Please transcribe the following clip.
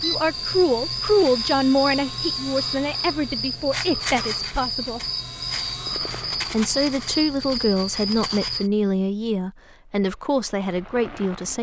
You are cruel, cruel, John Moore, and I hate you worse than I ever did before, if that is possible." And so the two little girls had not met for nearly a year, and of course they had a great deal to say